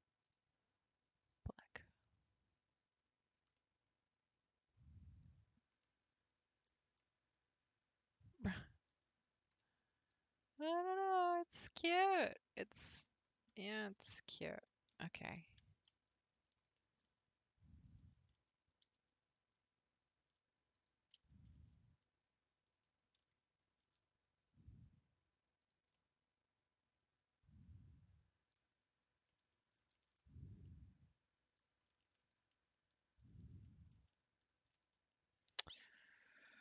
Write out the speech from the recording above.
Black. I don't know, it's cute. It's cute. Okay.